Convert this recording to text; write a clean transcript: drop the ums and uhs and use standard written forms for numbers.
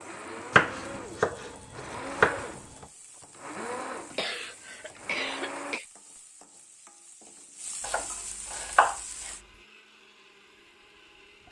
(no speech)